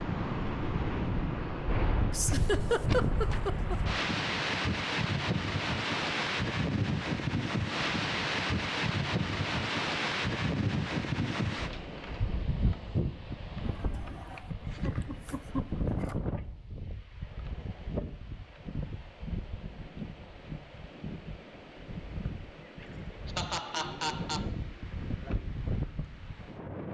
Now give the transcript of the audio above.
(no speech)